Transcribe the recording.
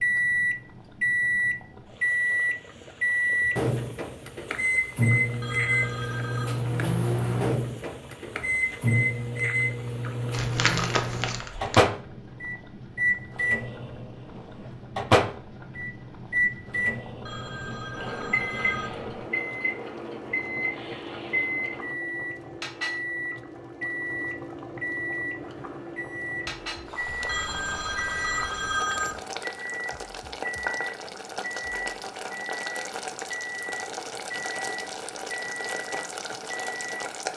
(no speech)